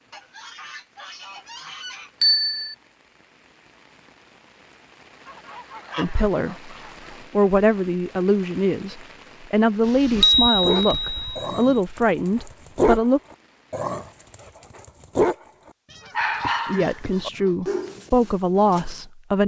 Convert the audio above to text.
and pillar, or whatever the illusion is, and of the lady's smile and look, a little frightened, but a look yet construe, spoke of a loss,